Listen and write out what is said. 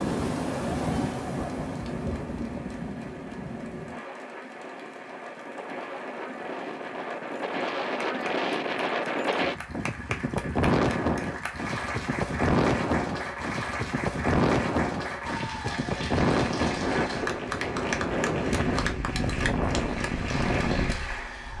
(no speech)